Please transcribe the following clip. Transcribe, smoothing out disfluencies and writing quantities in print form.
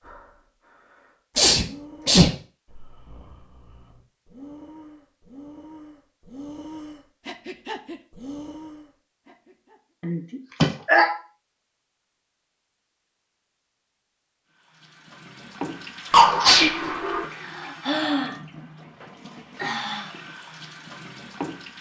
(no speech)